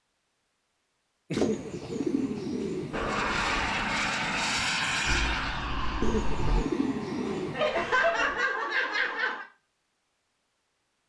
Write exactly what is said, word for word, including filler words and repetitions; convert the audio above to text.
(no speech)